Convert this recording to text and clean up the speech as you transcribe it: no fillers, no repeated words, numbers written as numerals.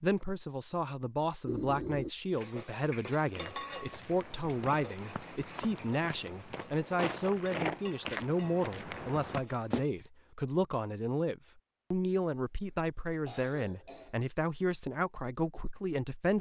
Then Percival saw how the boss of the Black Knight's shield was the head of a dragon, its forked tongue writhing, its teeth gnashing, and its eyes so red and fiendish that no mortal, unless by God's aid, could look on it and live. Kneel and repeat thy prayers therein, and if thou hearest an outcry, go quickly and defend